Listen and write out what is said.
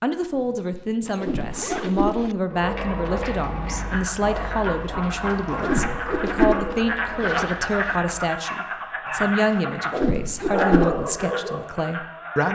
Under the folds of her thin summer dress, the modelling of her back and of her lifted arms, and the slight hollow between her shoulder blades, recalled the faint curves of a terracotta statue, some young image of Grace, hardly more than sketched in the clay.